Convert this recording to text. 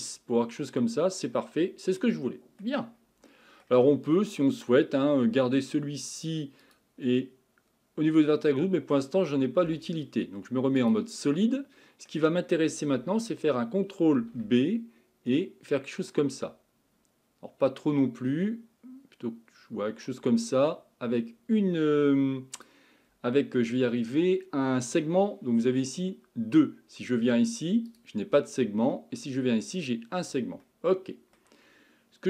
pour quelque chose comme ça, c'est parfait, c'est ce que je voulais. Bien. Alors on peut, si on souhaite, garder celui-ci et au niveau de vertex group, mais pour l'instant, je n'en ai pas l'utilité. Donc je me remets en mode solide. Ce qui va m'intéresser maintenant, c'est faire un CTRL B et faire quelque chose comme ça. Alors pas trop non plus, plutôt quelque chose comme ça, avec je vais y arriver, un segment. Donc vous avez ici 2. Si je viens ici, je n'ai pas de segment, et si je viens ici, j'ai un segment. Ok.